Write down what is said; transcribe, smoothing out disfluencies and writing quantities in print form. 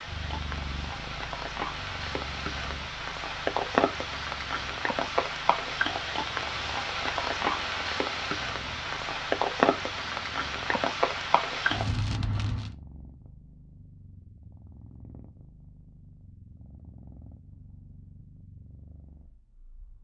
(no speech)